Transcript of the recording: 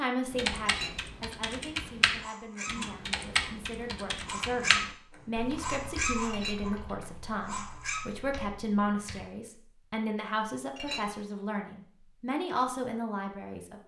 time of St. Patrick, as everything seems to have been written down that was considered worth preserving. Manuscripts accumulated in the course of time, which were kept in monasteries and in the houses of professors of learning, many also in the libraries of